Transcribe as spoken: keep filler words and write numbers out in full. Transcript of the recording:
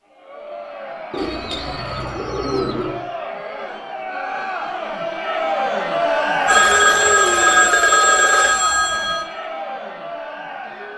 (no speech)